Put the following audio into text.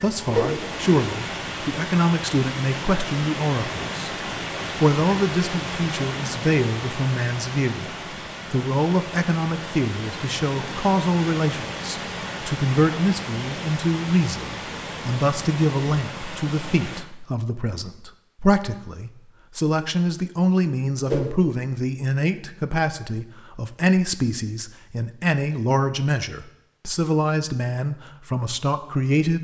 Thus far, surely, the economic student may question the oracles, for though the distant future is veiled from man's view, the role of economic theory is to show causal relations, to convert mystery into reason, and thus to give a lamp to the feet of the present. Practically, selection is the only means of improving the innate capacity of any species in any large measure. Civilized man, from a stock created